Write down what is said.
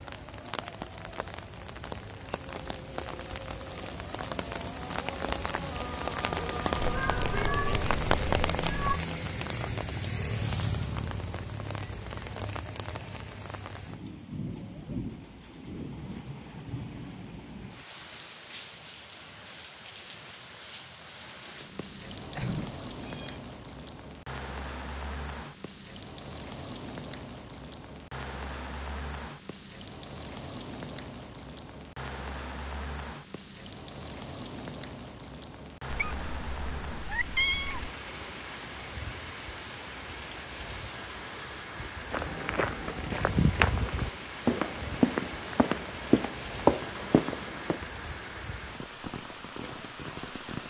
(no speech)